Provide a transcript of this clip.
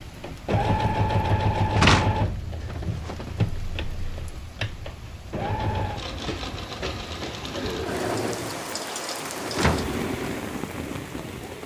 (no speech)